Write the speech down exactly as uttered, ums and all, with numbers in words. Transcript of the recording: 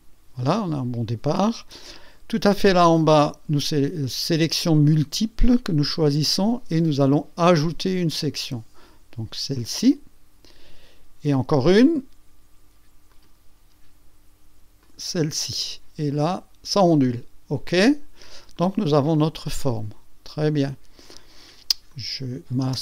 Voilà, on a un bon départ. Tout à fait là en bas, nous c'est sélection multiple que nous choisissons et nous allons ajouter une section. Donc celle-ci. Et encore une. Celle-ci. Et là, ça ondule. OK. Donc nous avons notre forme. Très bien. Je masque.